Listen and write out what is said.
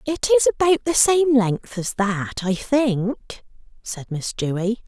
"It is about the same length as that, I think," said Miss Dewey.